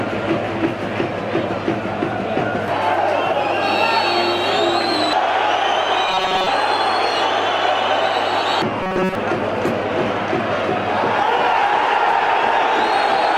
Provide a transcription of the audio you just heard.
(no speech)